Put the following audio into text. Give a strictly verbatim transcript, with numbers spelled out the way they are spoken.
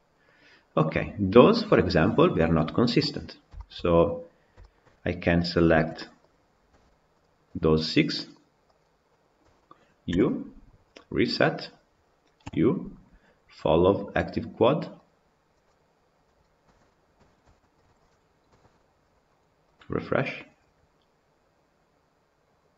Okay, those, for example, they are not consistent. So I can select those six, U, reset, U, follow active quad, refresh,